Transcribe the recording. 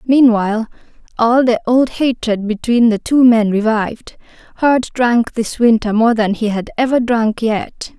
Meanwhile, all the old hatred between the two men revived. Herd drank this winter more than he had ever drunk yet.